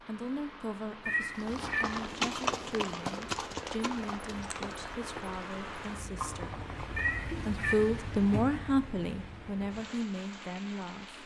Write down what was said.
and on the cover of his most energetic freeway, Jim Lincoln watched his father and sister, and pulled the more happily whenever he made them laugh.